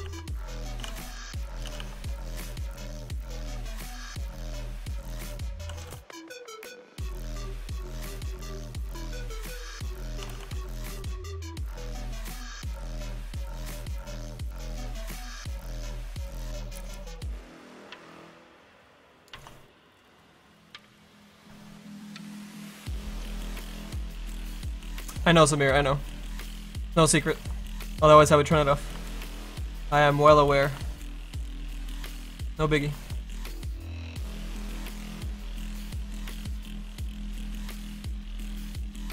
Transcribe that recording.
I know, Samir, I know. No secret. Otherwise I would turn it off. I am well aware. No biggie.